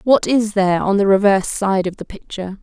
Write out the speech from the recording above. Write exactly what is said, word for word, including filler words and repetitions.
What is there on the reverse side of the picture?